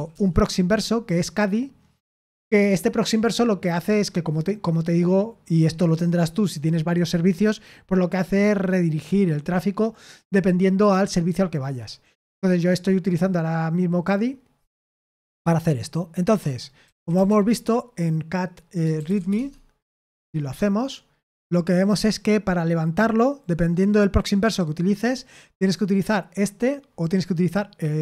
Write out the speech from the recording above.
un proxy inverso que es Caddy, que este proxy inverso lo que hace es que, como te digo, y esto lo tendrás tú si tienes varios servicios, pues lo que hace es redirigir el tráfico dependiendo al servicio al que vayas. Entonces yo estoy utilizando ahora mismo Caddy para hacer esto. Entonces, como hemos visto en cat readme, si lo hacemos, lo que vemos es que para levantarlo, dependiendo del proxy inverso que utilices, tienes que utilizar este o tienes que utilizar